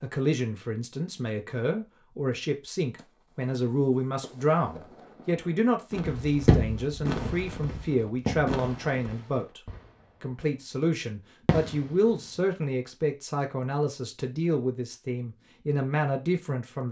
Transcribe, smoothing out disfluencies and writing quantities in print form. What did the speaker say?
A collision, for instance, may occur, or a ship sink, when as a rule we must drown. Yet we do not think of these dangers, and free from fear we travel on train and boat. Complete solution, but you will certainly expect psychoanalysis to deal with this theme in a manner different from